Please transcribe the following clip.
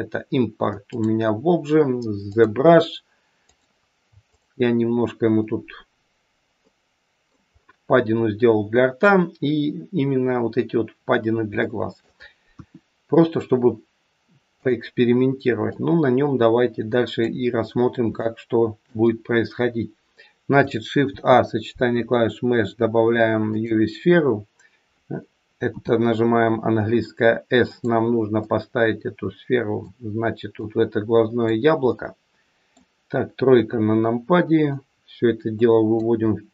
Это импорт у меня в обже. ZBrush. Я немножко ему тут впадину сделал для рта. И именно вот эти вот впадины для глаз. Просто чтобы поэкспериментировать. Ну, на нем давайте дальше и рассмотрим, как что будет происходить. Значит, Shift-A, сочетание клавиш Mesh, добавляем UV-сферу. Это нажимаем английское S. Нам нужно поставить эту сферу, значит, тут в это глазное яблоко. Так, тройка на нампаде. Все это дело выводим в